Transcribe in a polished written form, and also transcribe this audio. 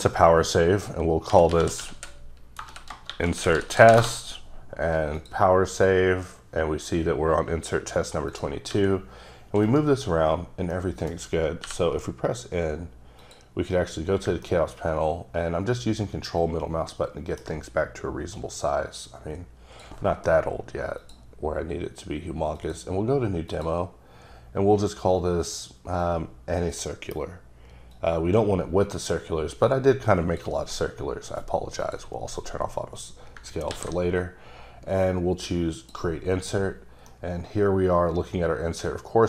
to power save, and we'll call this insert test and power save, and we see that we're on insert test number 22, and we move this around and everything's good. So if we press N, we could actually go to the chaos panel, and I'm just using control middle mouse button to get things back to a reasonable size. I mean, not that old yet where I need it to be humongous. And we'll go to new demo, and we'll just call this any circular. We don't want it with the circulars, but I did kind of make a lot of circulars. I apologize. We'll also turn off auto scale for later, and we'll choose create insert. And here we are looking at our insert. Of course,